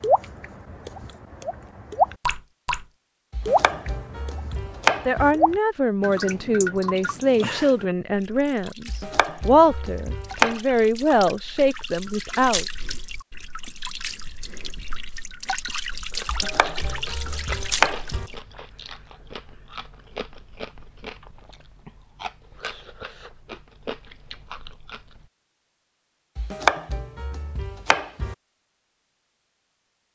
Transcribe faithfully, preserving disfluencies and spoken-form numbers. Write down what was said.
There are never more than two when they slay children and rams. Walter can very well shake them without.